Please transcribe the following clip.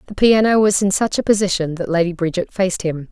The piano was in such a position that Lady Bridget faced him.